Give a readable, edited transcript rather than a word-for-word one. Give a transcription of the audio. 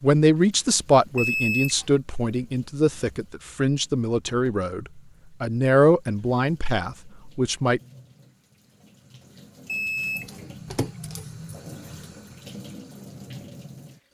When they reached the spot where the Indians stood pointing into the thicket that fringed the military road, a narrow and blind path which might